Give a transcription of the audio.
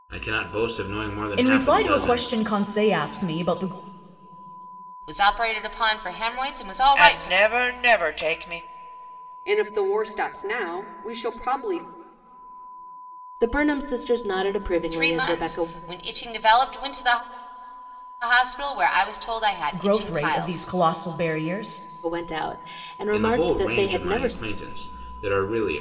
I cannot boast of knowing more than half a dozen. In reply to a question Conseil asked me about the... was operated upon for hemorrhoids and was all right. And never take me. And if the war stops now, we shall probably... The Burnham sisters nodded approvingly 3 months. As Rebecca... When itching developed, went to the hospital where I was told I had growth itching rate piles. Of these colossal barriers went out and remarked that they had never... that are really